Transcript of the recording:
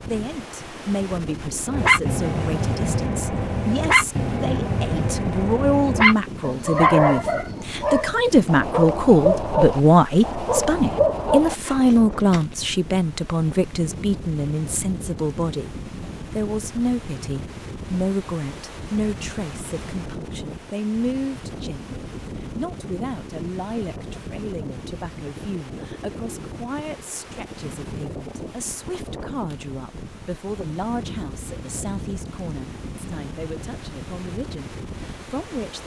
They ate. May one be precise at so great a distance? Yes, they ate broiled mackerel to begin with. The kind of mackerel called, but why, Spanish. In the final glance she bent upon Victor's beaten and insensible body, there was no pity, no regret, no trace of compunction. They moved gently, not without a lilac trailing of tobacco fume, across quiet stretches of pavement. A swift car drew up before the large house at the southeast corner. This time they were touching upon religion, from which